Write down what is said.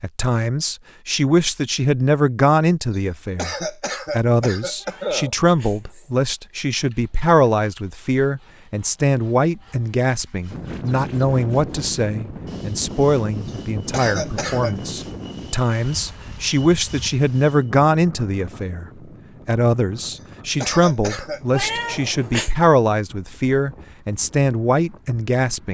At times, she wished that she had never gone into the affair. At others, she trembled lest she should be paralyzed with fear and stand white and gasping, not knowing what to say, and spoiling the entire performance. At times, she wished that she had never gone into the affair. At others, she trembled lest she should be paralyzed with fear and stand white and gasping,